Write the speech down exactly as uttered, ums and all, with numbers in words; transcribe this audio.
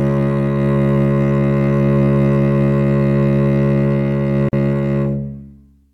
(no speech)